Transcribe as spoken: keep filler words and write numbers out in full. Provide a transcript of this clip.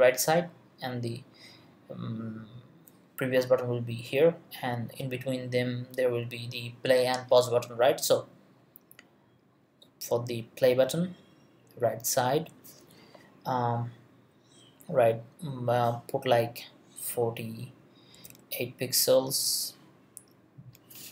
right side, and the um, previous button will be here, and in between them there will be the play and pause button, right? So for the play button, right side, um, right, uh, put like forty-eight pixels,